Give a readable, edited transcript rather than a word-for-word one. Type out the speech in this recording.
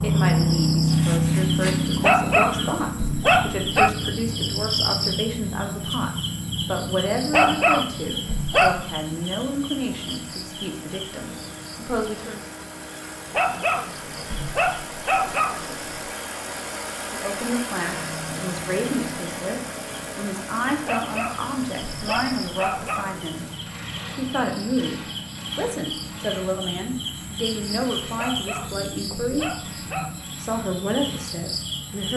It might indeed be supposed to refer to the course of Bloch's thought, which had first produced the dwarf's observations out of the pot, but whatever it referred to, Bloch had no inclination to dispute the dictum. Suppose we turn open the plant and was raising its leaf when his eye fell on an object lying on the rock beside him. He thought it moved. "Listen," said the little man, gave no reply to this polite inquiry. "Saw her what up," he said.